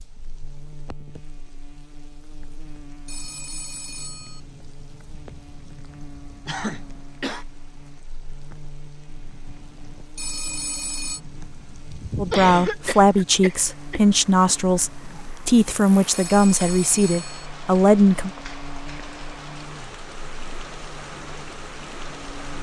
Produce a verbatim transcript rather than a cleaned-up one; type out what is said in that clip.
Brow, flabby cheeks, pinched nostrils, teeth from which the gums had receded, a leaden